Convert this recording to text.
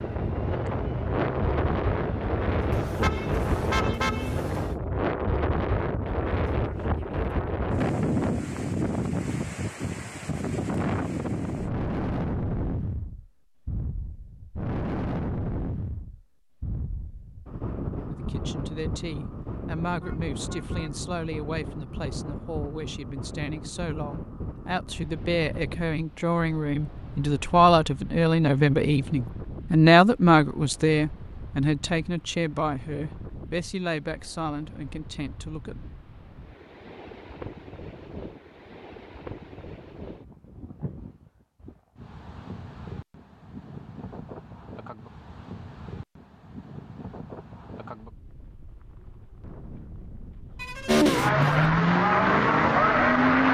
To their tea, and Margaret moved stiffly and slowly away from the place in the hall where she had been standing so long, out through the bare, echoing drawing room into the twilight of an early November evening. And now that Margaret was there, and had taken a chair by her, Bessie lay back silent and content to look at them.